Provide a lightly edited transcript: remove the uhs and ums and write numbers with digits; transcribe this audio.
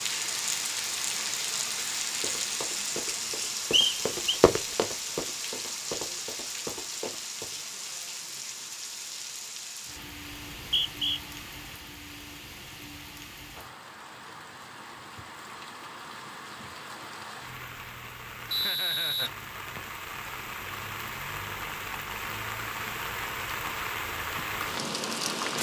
(no speech)